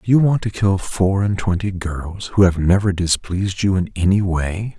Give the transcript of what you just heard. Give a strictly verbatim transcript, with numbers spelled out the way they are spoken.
You want to kill four and twenty girls who have never displeased you in any way?